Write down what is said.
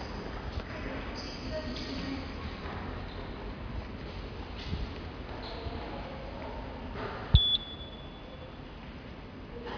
(no speech)